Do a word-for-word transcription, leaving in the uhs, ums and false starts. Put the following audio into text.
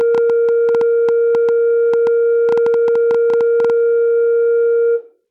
(no speech)